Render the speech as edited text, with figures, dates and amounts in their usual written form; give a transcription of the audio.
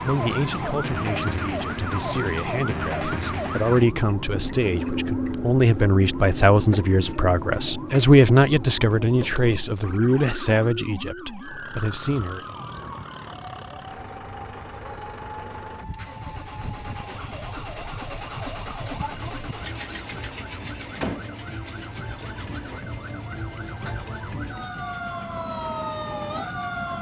Among the ancient cultured nations of Egypt and Assyria, handicrafts had already come to a stage which could only have been reached by thousands of years of progress, as we have not yet discovered any trace of the rude, savage Egypt, but have seen her.